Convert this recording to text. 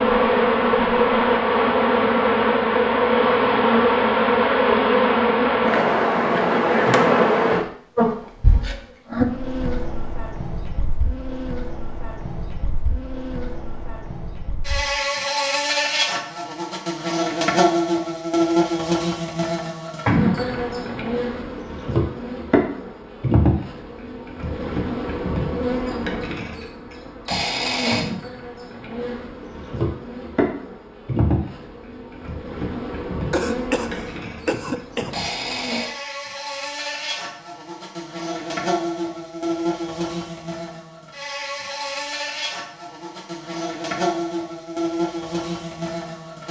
(no speech)